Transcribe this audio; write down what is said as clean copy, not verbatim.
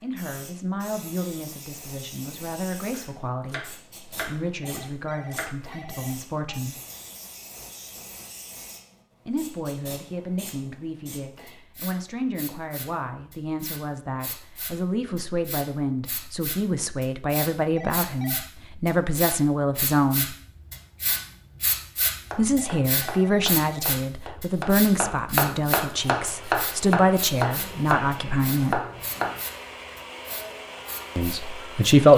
In her, this mild yieldiness of disposition was rather a graceful quality. In Richard it was regarded as contemptible misfortune. In his boyhood, he had been nicknamed Leafy Dick, and when a stranger inquired why, the answer was that, as a leaf was swayed by the wind, so he was swayed by everybody about him, never possessing a will of his own. Mrs. Hare, feverish and agitated, with a burning spot in her delicate cheeks, stood by the chair, not occupying it. And she felt